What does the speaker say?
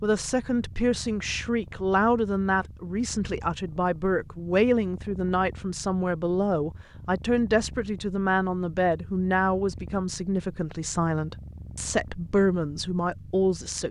with a second piercing shriek louder than that recently uttered by Burke, wailing through the night from somewhere below, I turned desperately to the man on the bed, who now was become significantly silent. Set Burmans, whom I always so